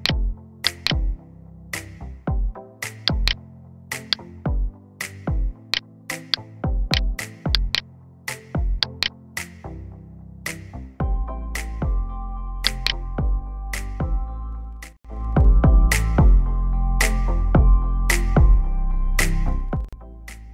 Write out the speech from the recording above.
(no speech)